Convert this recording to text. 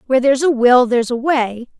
Where there's a will, there's a way.